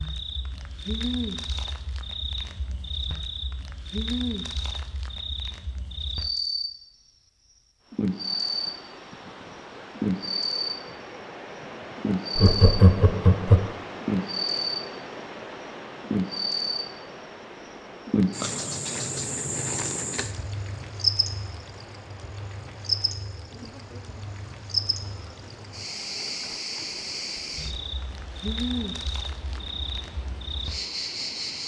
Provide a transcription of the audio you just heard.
(no speech)